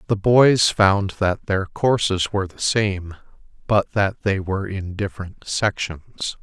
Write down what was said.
The boys found that their courses were the same, but that they were in different sections.